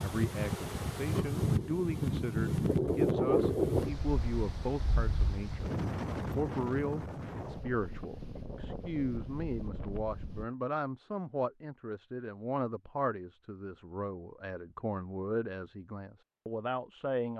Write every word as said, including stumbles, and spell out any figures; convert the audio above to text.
Every act of sensation, when duly considered, gives us an equal view of both parts of nature, corporeal and spiritual. Excuse me, Mister Washburn, but I'm somewhat interested in one of the parties to this row, added Cornwood as he glanced. Without saying